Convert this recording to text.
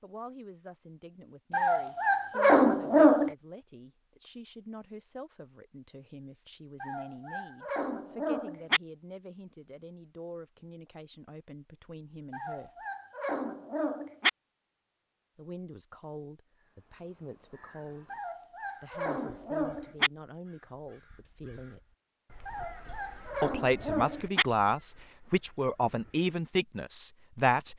But while he was thus indignant with Mary, he was also vexed with Letty that she should not herself have written to him if she was in any need, forgetting that he had never hinted at any door of communication opened between him and her. The wind was cold, the pavements were cold, the houses seemed to be not only cold, but feeling it. 4 plates of Muscovy glass, which were of an even thickness, that,